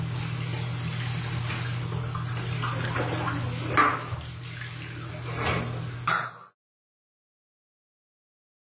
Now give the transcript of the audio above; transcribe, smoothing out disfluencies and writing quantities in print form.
(no speech)